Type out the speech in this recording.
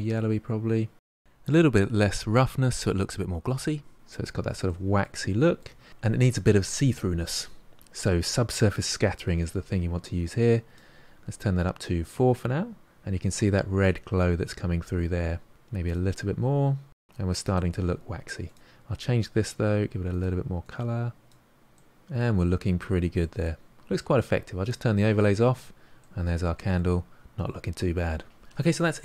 yellowy probably. A little bit less roughness so it looks a bit more glossy. So it's got that sort of waxy look, and it needs a bit of see-throughness. So subsurface scattering is the thing you want to use here. Let's turn that up to 4 for now, and you can see that red glow that's coming through there. Maybe a little bit more, and we're starting to look waxy. I'll change this though, give it a little bit more colour, and we're looking pretty good there. Looks quite effective. I'll just turn the overlays off, and there's our candle, not looking too bad. Okay, so that's